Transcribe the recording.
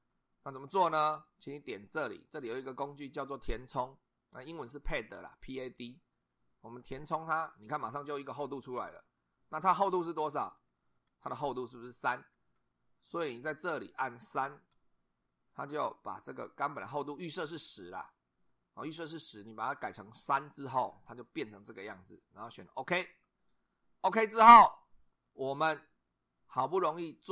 那怎么做呢？请你点这里，这里有一个工具叫做填充，那英文是 pad 啦 ，PAD。我们填充它，你看马上就一个厚度出来了。那它厚度是多少？它的厚度是不是3？所以你在这里按3，它就把这个冈本的厚度预设是10啦。预设是10，你把它改成3之后，它就变成这个样子，然后选 OK。OK 之后，我们好不容易